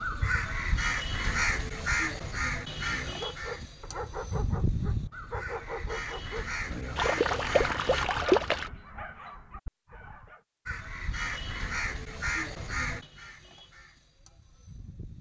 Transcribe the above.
(no speech)